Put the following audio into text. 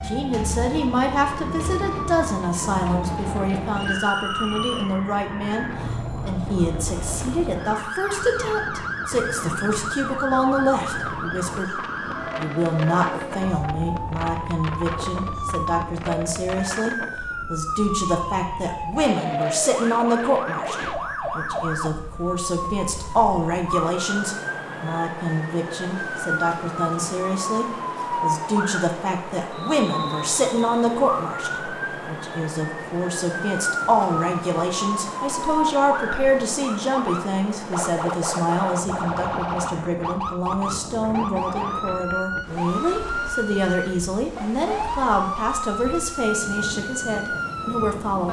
Gene had said he might have to visit a dozen asylums before he found his opportunity and the right man, and he had succeeded at the first attempt. 6, the first cubicle on the left, he whispered. You will not fail me, my conviction, said Dr. Dunn seriously, was due to the fact that women were sitting on the court-martial, which is, of course, against all regulations. My conviction, said Dr. Dunn seriously, was due to the fact that women were sitting on the court-martial, which is, of course, against all regulations. I suppose you are prepared to see jumpy things, he said with a smile as he conducted Mr. Briggerland along a stone-vaulted corridor. Really? Said the other easily, and then a cloud passed over his face and he shook his head. You were following